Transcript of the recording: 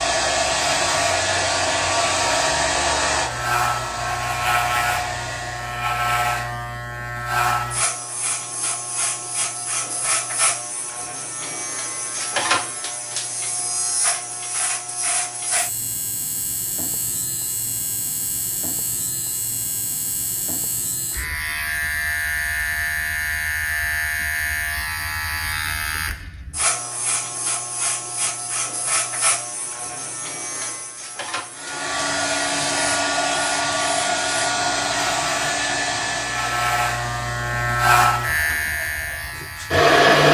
(no speech)